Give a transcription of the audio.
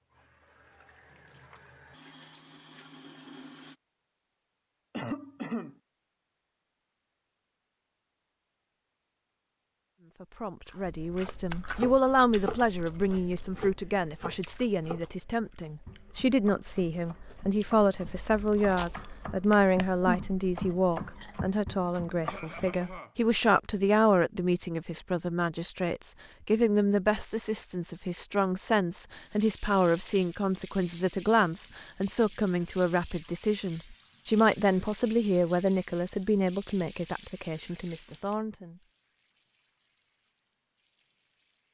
For prompt, ready wisdom. You will allow me the pleasure of bringing you some fruit again if I should see any that is tempting. She did not see him, and he followed her for several yards, admiring her light and easy walk, and her tall and graceful figure. He was sharp to the hour at the meeting of his brother magistrates, giving them the best assistance of his strong sense and his power of seeing consequences at a glance, and so coming to a rapid decision. She might then possibly hear whether Nicholas had been able to make his application to Mr. Thornton.